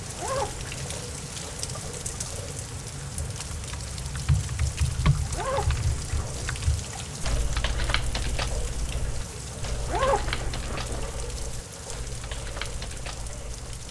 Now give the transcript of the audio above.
(no speech)